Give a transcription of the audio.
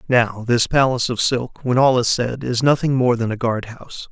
Now, this palace of silk, when all is said, is nothing more than a guardhouse.